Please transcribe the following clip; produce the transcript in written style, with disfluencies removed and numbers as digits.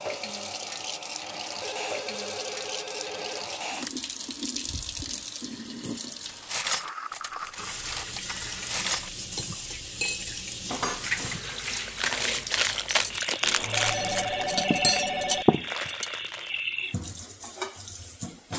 Yeah. Yeah.